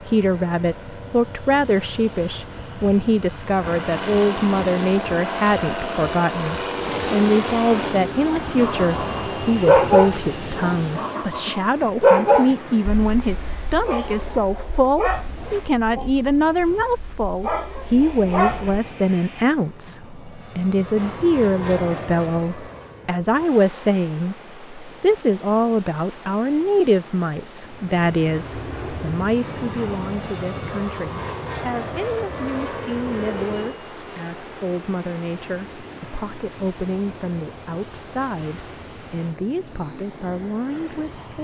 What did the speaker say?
Peter Rabbit looked rather sheepish when he discovered that Old Mother Nature hadn't forgotten, and resolved that in the future he would hold his tongue. "But Shadow hunts me even when his stomach is so full he cannot eat another mouthful. He weighs less than an ounce and is a dear little fellow. As I was saying, this is all about our native mice, that is, the mice who belong to this country." "Have any of you seen Nibbler?" asked Old Mother Nature. "A pocket opening from the outside, and these pockets are lined with